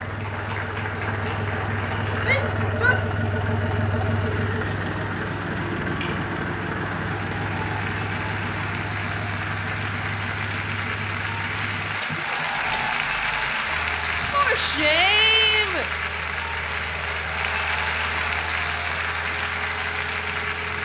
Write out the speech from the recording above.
Shame!